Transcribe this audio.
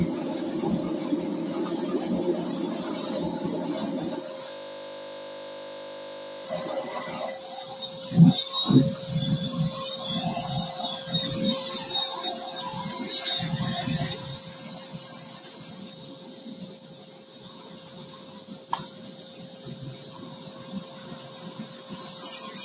(no speech)